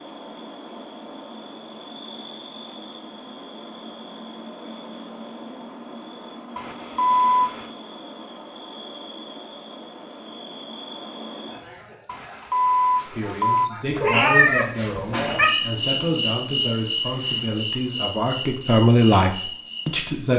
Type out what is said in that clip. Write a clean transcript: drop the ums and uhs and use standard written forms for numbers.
Dick borrows a Jerome and settles down to the responsibilities of Arctic family life.